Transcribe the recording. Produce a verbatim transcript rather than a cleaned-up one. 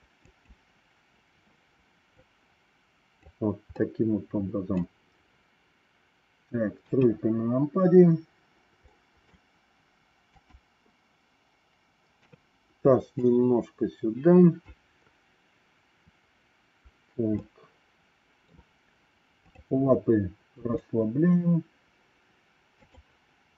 Вот таким вот образом. Так, тройка на лампаде. Таз немножко сюда. Так. Лапы расслабляем.